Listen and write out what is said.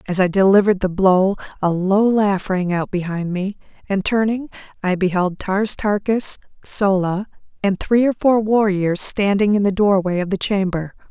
As I delivered the blow, a low laugh rang out behind me, and turning, I beheld Tars Tarkas, Sola, and 3 or 4 warriors standing in the doorway of the chamber.